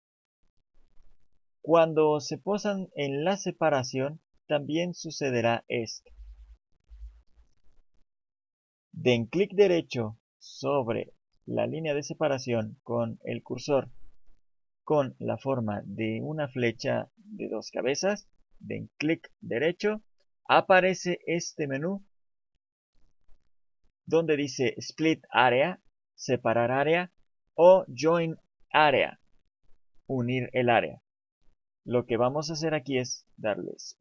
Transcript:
Cuando se posan en la separación, también sucederá esto. Den clic derecho sobre la línea de separación con el cursor con la forma de una flecha de 2 cabezas. Den clic derecho. Aparece este menú donde dice Split Area, separar área, o Join Area, unir el área. Lo que vamos a hacer aquí es darle